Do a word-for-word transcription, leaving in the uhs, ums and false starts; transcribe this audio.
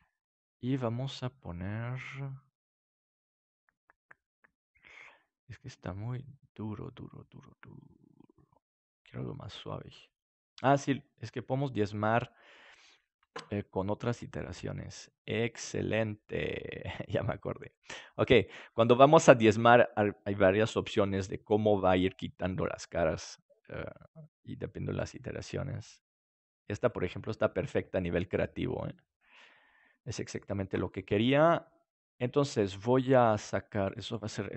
Y vamos a poner... Es que está muy duro, duro, duro, duro. Quiero algo más suave. Ah, sí, es que podemos diezmar eh, con otras iteraciones. Excelente. Ya me acordé. Ok, cuando vamos a diezmar hay varias opciones de cómo va a ir quitando las caras uh, y depende de las iteraciones. Esta, por ejemplo, está perfecta a nivel creativo, ¿eh? Es exactamente lo que quería. Entonces voy a sacar, eso va a ser